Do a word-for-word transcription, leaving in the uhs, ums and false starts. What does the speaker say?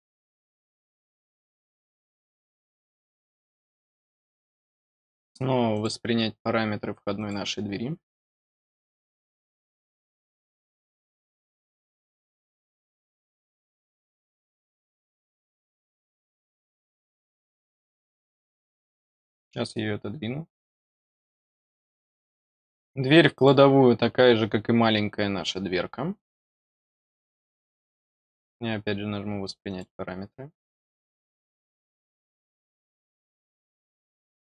Снова воспринять параметры входной нашей двери. Сейчас я ее отодвину. Дверь в кладовую такая же, как и маленькая наша дверка. Я опять же нажму «Воспринять параметры».